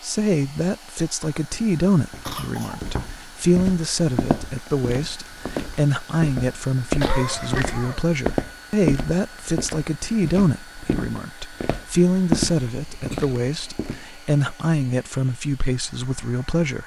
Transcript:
"Say, that fits like a T, don't it?" he remarked, feeling the set of it at the waist and eyeing it from a few paces with real pleasure. "Hey, that fits like a T, don't it?" he remarked, feeling the set of it at the waist and eyeing it from a few paces with real pleasure.